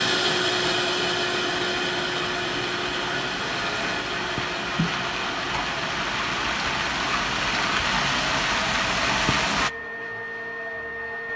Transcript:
(no speech)